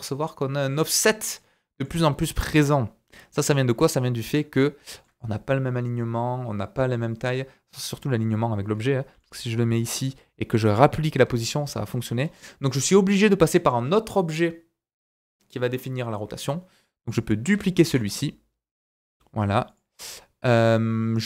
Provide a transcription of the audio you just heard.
percevoir qu'on a un offset de plus en plus présent. Ça vient de quoi? Ça vient du fait que on n'a pas le même alignement, on n'a pas la même taille, surtout l'alignement avec l'objet. Hein. Si je le mets ici et que je rapplique la position, ça va fonctionner. Donc je suis obligé de passer par un autre objet qui va définir la rotation. Donc je peux dupliquer celui-ci. Voilà. Je